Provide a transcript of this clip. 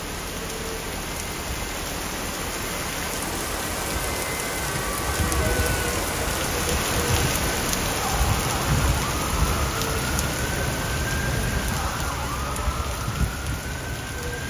(no speech)